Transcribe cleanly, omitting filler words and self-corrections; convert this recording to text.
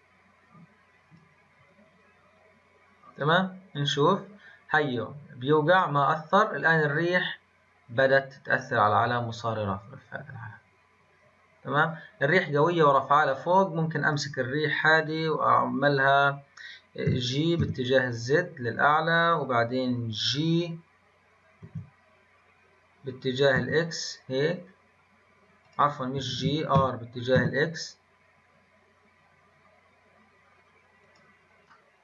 تمام. نشوف هيو بيوقع ما أثر. الآن الريح بدأت تتأثر على العلم وصار يرفرف هذا العلم. تمام. الريح قوية ورفعها لفوق، ممكن أمسك الريح هذه وأعملها جي باتجاه الزد للأعلى، وبعدين جي باتجاه الإكس هيك، عفوا مش جي، آر باتجاه الإكس،